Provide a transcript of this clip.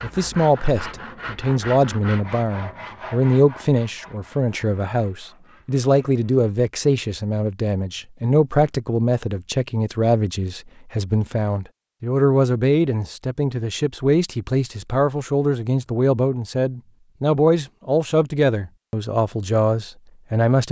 If this small pest obtains lodgment in a barn, or in the oak finish or furniture of a house, it is likely to do a vexatious amount of damage, and no practicable method of checking its ravages has been found. The order was obeyed, and stepping to the ship's waist, he placed his powerful shoulders against the whaleboat and said, "Now, boys, all shove together." Those awful jaws, and I must